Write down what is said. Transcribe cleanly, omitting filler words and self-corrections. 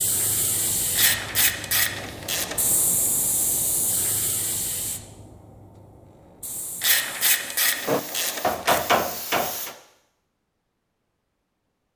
(no speech)